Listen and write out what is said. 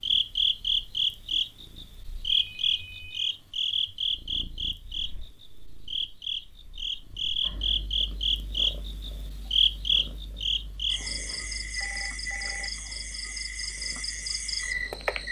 (no speech)